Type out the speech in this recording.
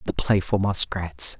the playful muskrats.